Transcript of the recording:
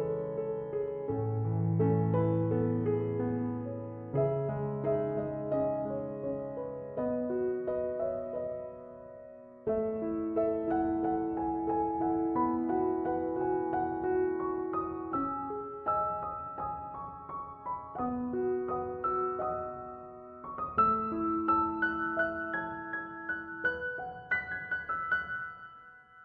(no speech)